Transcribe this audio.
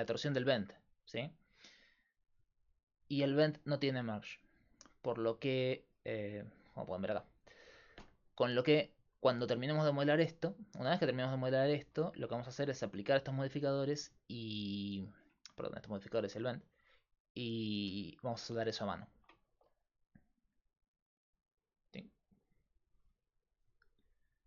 la torsión del bend, ¿sí? Y el bend no tiene marge, por lo que, como pueden ver acá, con lo que cuando terminemos de modelar esto, una vez que terminemos de modelar esto, lo que vamos a hacer es aplicar estos modificadores y, perdón, estos modificadores, el bend, y vamos a soldar eso a mano.